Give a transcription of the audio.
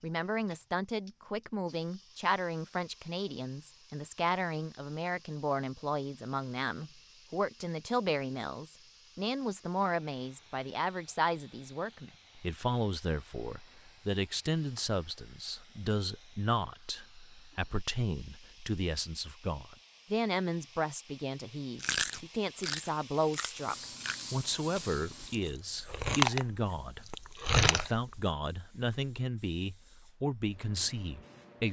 remembering the stunted, quick-moving, chattering French Canadians and the scattering of American-born employees among them, who worked in the Tilbury mills, Nan was the more amazed by the average size of these workmen. It follows, therefore, that extended substance does not appertain to the essence of God. Van Emmon's breast began to heave. He fancied he saw blows struck. Whatsoever is in God, and without God nothing can be or be conceived.